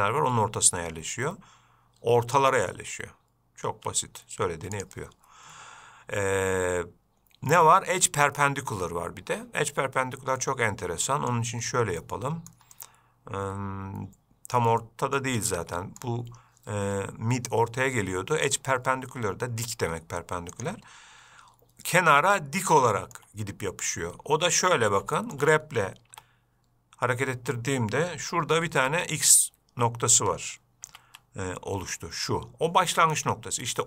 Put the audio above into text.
var. Onun ortasına yerleşiyor. Ortalara yerleşiyor. Çok basit. Söylediğini yapıyor. Ne var? Edge perpendicular var bir de. Edge perpendicular çok enteresan. Onun için şöyle yapalım. Tam ortada değil zaten. Bu mid ortaya geliyordu. Edge perpendicular da dik demek perpendiküler. Kenara dik olarak gidip yapışıyor. O da şöyle bakın. Grab'le hareket ettirdiğimde şurada bir tane X noktası var. Oluştu şu. O başlangıç noktası. İşte